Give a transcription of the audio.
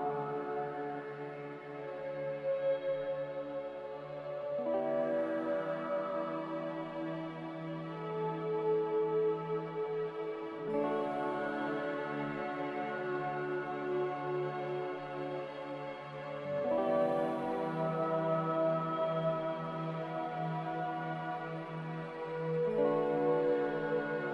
(no speech)